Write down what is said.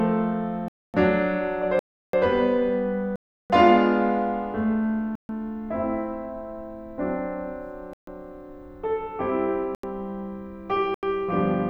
(no speech)